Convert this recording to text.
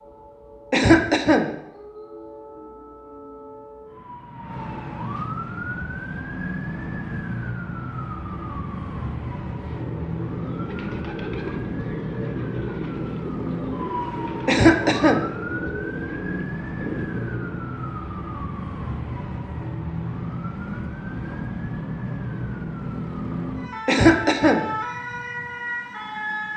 (no speech)